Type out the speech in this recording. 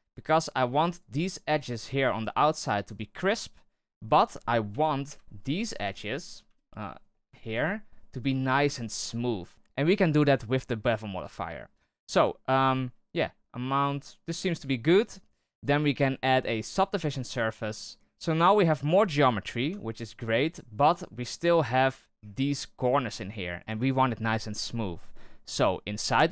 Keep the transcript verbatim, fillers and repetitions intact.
because I want these edges here on the outside to be crisp, but I want these edges uh, here to be nice and smooth. And we can do that with the bevel modifier. So, um, yeah, amount, this seems to be good. Then we can add a subdivision surface. So now we have more geometry, which is great, but we still have these corners in here, and we want it nice and smooth. So inside